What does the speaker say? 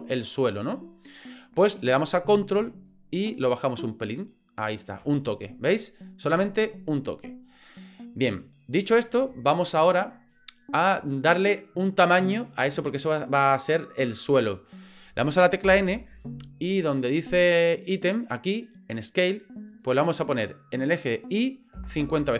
el suelo, ¿no? Pues le damos a control y lo bajamos un pelín. Ahí está, un toque, ¿veis? Solamente un toque. Bien, dicho esto, vamos ahora a darle un tamaño a eso, porque eso va a ser el suelo. Le damos a la tecla N y donde dice ítem, aquí, en Scale, pues le vamos a poner en el eje Y 50